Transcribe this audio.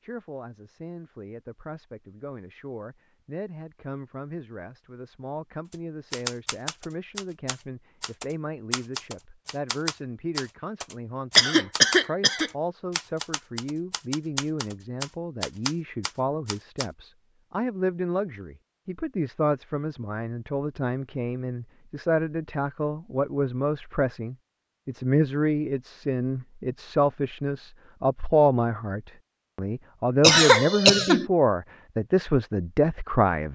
Cheerful as a sand flea at the prospect of going ashore, Ned had come from his rest with a small company of the sailors to ask permission of the captain if they might leave the ship. That verse in Peter constantly haunts me. Christ also suffered for you, leaving you an example that ye should follow his steps. I have lived in luxury. He put these thoughts from his mind until the time came and decided to tackle what was most pressing. Its misery, its sin, its selfishness appall my heart. Although he had never heard it before, that this was the death cry of